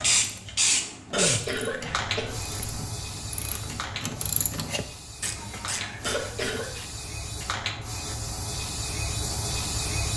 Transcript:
(no speech)